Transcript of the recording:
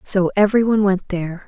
So everyone went there.